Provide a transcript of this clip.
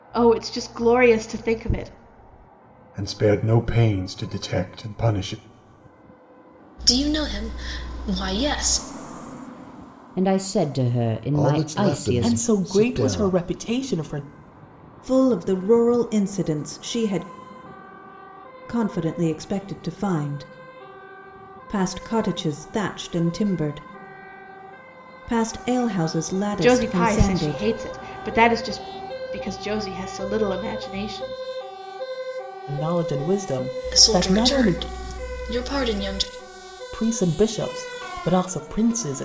Oh, it's just glorious to think of it. And spared no pains to detect and punish it. Do you know him? Why, yes. And I said to her in my iciest... And so great was her reputation for... Full of the rural incidents she had confidently expected to find. Past cottages thatched and timbered. Past alehouses latticed and sanded. Josie Pye says she hates it, but that is just because Josie has so little imagination. Knowledge and wisdom that not only... Your pardon, young... priests and bishops, but also princes